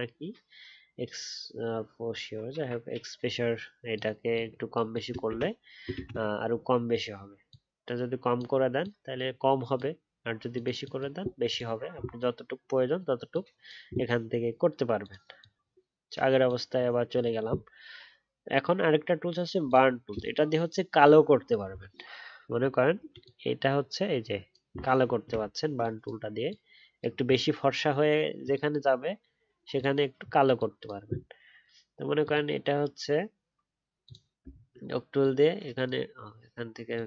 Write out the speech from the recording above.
কি x for sure যাই হোক x প্রেসার এটাকে একটু কম বেশি করলে আরো কম বেশি হবে। এটা যদি কম করে দেন তাহলে কম হবে, আর যদি বেশি করে দেন বেশি হবে। আপনি যতটুকু প্রয়োজন ততটুকু এখান থেকে করতে পারবেন। আগের অবস্থায় আবার চলে গেলাম। এখন আরেকটা টুলস আছে বার্ন টুলস, এটা দিয়ে হচ্ছে কালো করতে পারবেন। মনে করেন এটা হচ্ছে এই যে কালো করতে পারছেন বার্ন টুলটা দিয়ে, একটু বেশি ফর্সা হয়ে যেখানে যাবে সেখানে একটু কালো করতে পারবেন। তো মনে করেন এটা হচ্ছে ডক টুল দিয়ে এখান থেকে